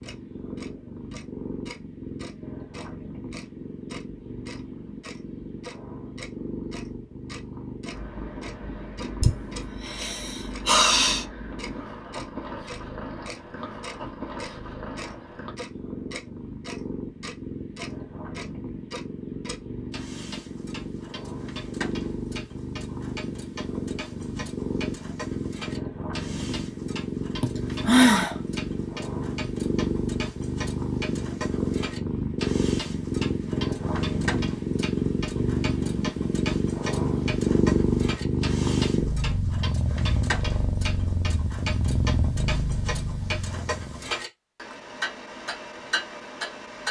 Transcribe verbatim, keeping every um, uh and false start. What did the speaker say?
(no speech)